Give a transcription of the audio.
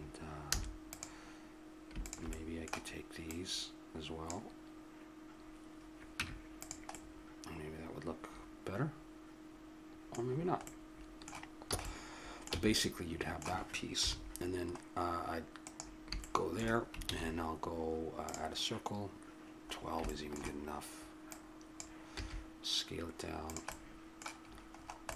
Maybe I could take these as well. Maybe that would look better, or maybe not. But basically, you'd have that piece, and then I'd go there, and I'll go add a circle. 12 is even good enough. Scale it down.